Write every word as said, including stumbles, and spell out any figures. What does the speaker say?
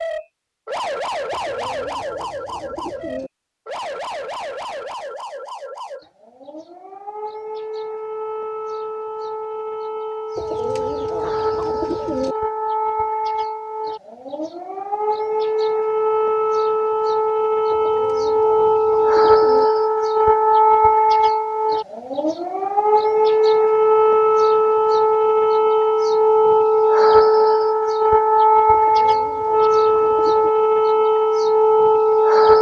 (no speech)